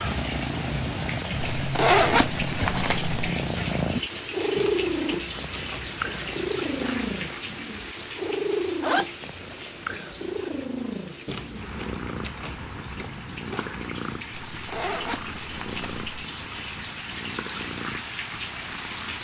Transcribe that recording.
(no speech)